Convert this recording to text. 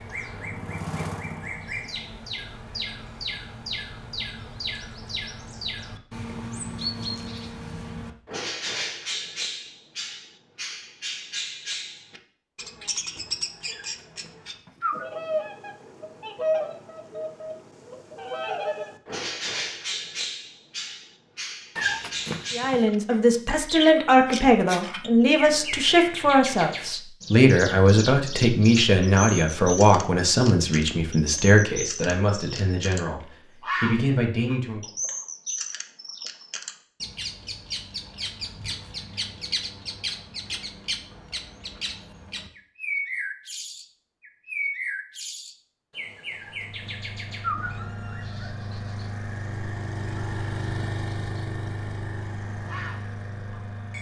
The islands of this pestilent archipelago and leave us to shift for ourselves. Later, I was about to take Misha and Nadia for a walk when a summons reached me from the staircase that I must attend the general. He began by deigning to...